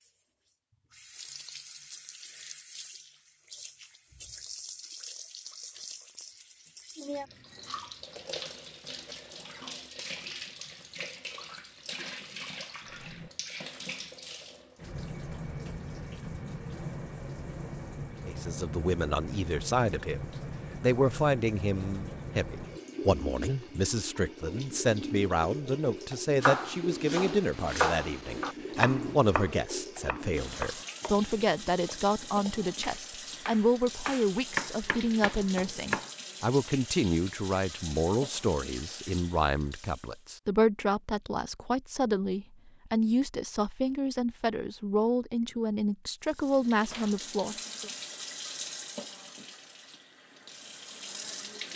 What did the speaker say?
Yeah. Faces of the women on either side of him. They were finding him heavy. One morning, Mrs. Strickland sent me round a note to say that she was giving a dinner party that evening, and one of her guests had failed her. Don't forget that it's got onto the chest, and will require weeks of feeding up and nursing. I will continue to write moral stories in rhymed couplets. The bird dropped at last quite suddenly, and Eustace saw fingers and feathers rolled into an inextricable mass on the floor.